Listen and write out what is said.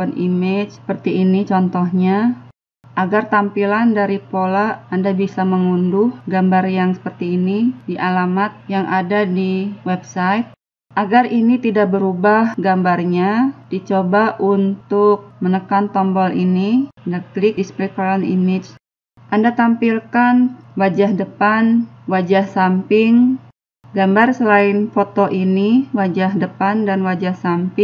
image seperti ini contohnya. Agar tampilan dari pola, Anda bisa mengunduh gambar yang seperti ini di alamat yang ada di website. Agar ini tidak berubah gambarnya, dicoba untuk menekan tombol ini, Anda klik display current image. Anda tampilkan wajah depan, wajah samping, gambar selain foto ini, wajah depan dan wajah samping.